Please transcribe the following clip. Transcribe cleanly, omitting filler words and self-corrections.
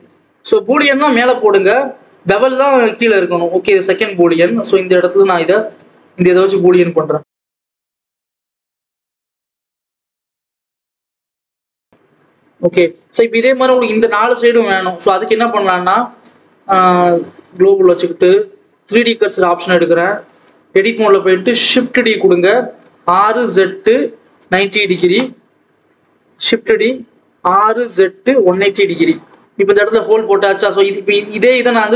So பூலியன்னா மேலே போடுங்க, bevel தான் கீழே இருக்கணும். Okay, second Boolean. ஸோ இந்த இடத்துல நான் இதை வச்சு பூலியன் பண்ணுறேன். ஓகே, ஸோ இப்போ இதே மாதிரி உங்களுக்கு இந்த 4 சைடும் வேணும். ஸோ அதுக்கு என்ன பண்ணலான்னா குளோபல் வச்சுக்கிட்டு 3D கர்சர் ஆப்ஷன் எடுக்கிறேன். எடிட் மோடில் போயிட்டு ஷிஃப்ட் டி கொடுங்க, 6Z 90 degree, shift D 6Z 180 degree. இப்போ இந்த இடத்துல ஹோல் போட்டாச்சா? ஸோ இதை நான்